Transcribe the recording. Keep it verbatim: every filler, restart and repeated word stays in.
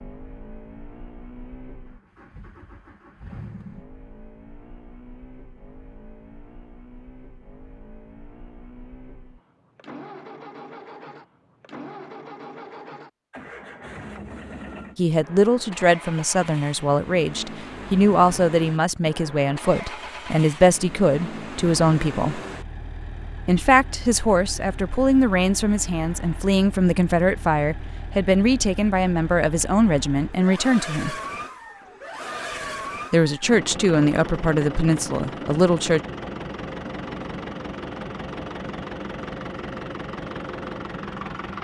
He had little to dread from the Southerners while it raged. He knew also that he must make his way on foot, and as best he could, to his own people. In fact, his horse, after pulling the reins from his hands and fleeing from the Confederate fire, had been retaken by a member of his own regiment and returned to him. There was a church, too, on the upper part of the peninsula, a little church.